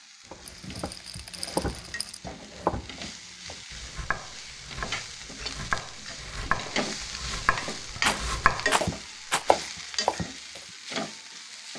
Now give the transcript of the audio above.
(no speech)